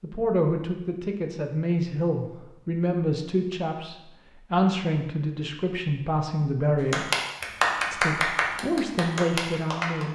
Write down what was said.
The porter who took the tickets at Maze Hill remembers 2 chaps answering to the description passing the barrier. It's the worst than wasted on me.